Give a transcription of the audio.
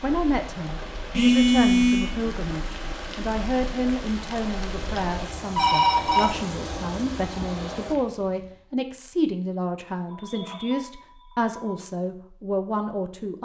When I met him, he was returning from a pilgrimage, and I heard him intoning the prayer of sunset. Russian Wolfhound, better known as the Borzoi, an exceedingly large hound, was introduced, as also were 1 or 2